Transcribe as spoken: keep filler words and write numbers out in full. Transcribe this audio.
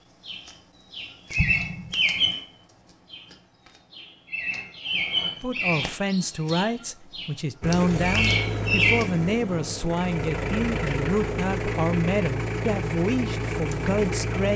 Put our fence to rights, which is blown down, before the neighbor's swine get in and root up our meadow. We have wished for God's grace